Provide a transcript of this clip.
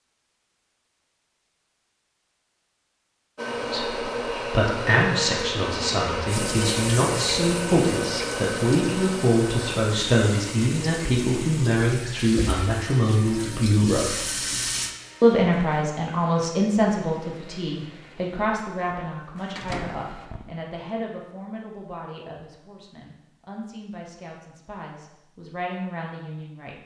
But our sectional society is not so obvious that we can afford to throw stones even at people who marry through a matrimonial bureau. Full of enterprise and almost insensible to fatigue, had crossed the Rappahannock much higher up, and at the head of a formidable body of his horsemen, unseen by scouts and spies, was riding around the Union right.